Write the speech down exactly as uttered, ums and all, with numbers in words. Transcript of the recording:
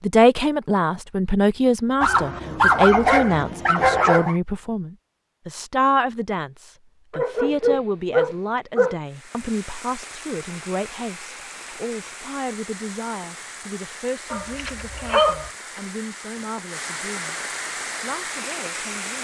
The day came at last when Pinocchio's master was able to announce an extraordinary performance. The star of the dance. The theatre will be as light as day. The company passed through it in great haste, all fired with a desire to be the first to drink of the fountain and win so marvellous a boon. Last of all came